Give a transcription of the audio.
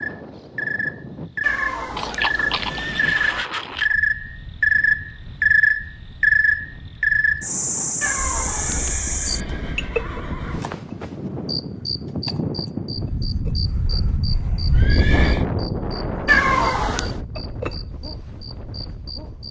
(no speech)